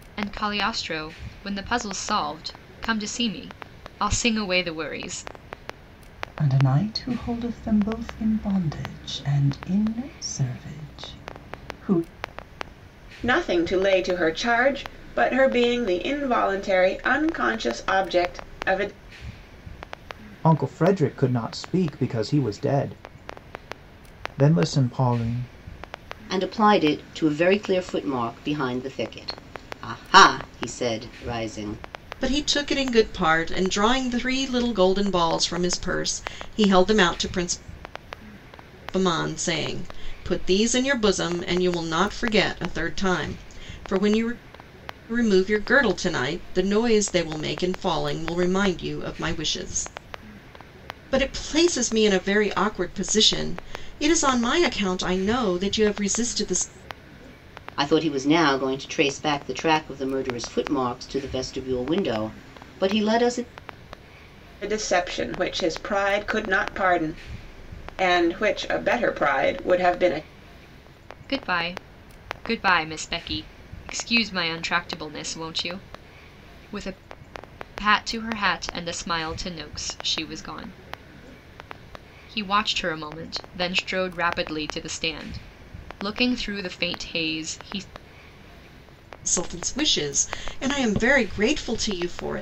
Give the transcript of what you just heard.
And Cagliostro, when the puzzle's solved, come to see me. I'll sing away the worries. And a knight who holdeth them both in bondage and in servage, who... Nothing to lay to her charge, but her being the involuntary, unconscious object of a... Uncle Frederick could not speak because he was dead. Then listen, Pauline. And applied it to a very clear footmark behind the thicket. Aha, he said, rising. But he took it in good part, and drawing the 3 little golden balls from his purse, he held them out to Prince Bahman, saying, "Put these in your bosom, and you will not forget a 3rd time. For when you remove your girdle tonight, the noise they will make in falling will remind you of my wishes." "But it places me in a very awkward position. It is on my account, I know, that you have resisted this." I thought he was now going to trace back the track of the murderous footmarks to the vestibule window, but he led us a deception which his pride could not pardon, and which a better pride would have been a... Goodbye. Goodbye, Miss Becky. Excuse my untractableness, won't you? With a pat to her hat and a smile to Noakes, she was gone. He watched her a moment, then strode rapidly to the stand. Looking through the faint haze, he... Sultan's wishes, and I am very grateful to you for it.